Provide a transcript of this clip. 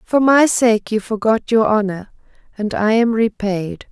For my sake you forgot your honor, and I am repaid.